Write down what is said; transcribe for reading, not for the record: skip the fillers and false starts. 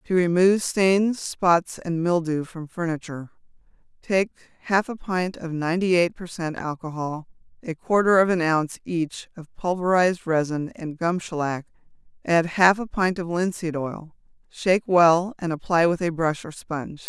To remove stains, spots, and mildew from furniture, take half a pint of 98% alcohol, 1/4 ounce each of pulverized resin and gum shellac, add half a pint of linseed oil. Shake well and apply with a brush or sponge.